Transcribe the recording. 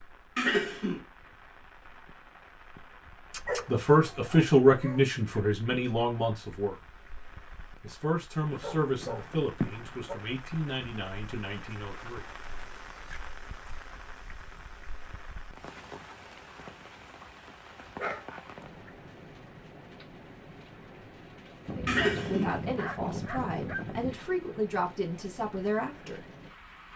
the first official recognition for his many long months of work. His first term of service in the Philippines was from 1899 to 1903. Without any false pride, and had frequently dropped in to supper thereafter.